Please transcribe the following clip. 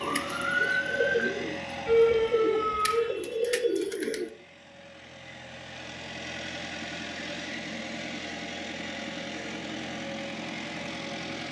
(no speech)